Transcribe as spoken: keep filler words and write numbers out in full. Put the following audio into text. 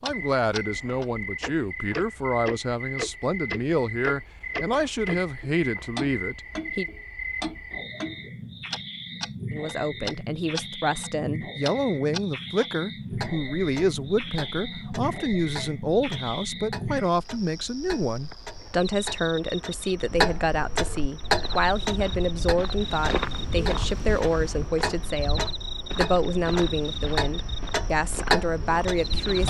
I'm glad it is no one but you, Peter, for I was having a splendid meal here, and I should have hated to leave it. He was opened, and he was thrust in. Yellow Wing, the flicker, who really is a woodpecker, often uses an old house, but quite often makes a new one. Dantes turned and perceived that they had got out to sea. While he had been absorbed in thought, they had shipped their oars and hoisted sail. The boat was now moving with the wind. Yes, under a battery of curious